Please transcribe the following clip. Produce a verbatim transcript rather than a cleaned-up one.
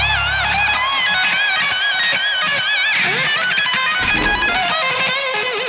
(no speech)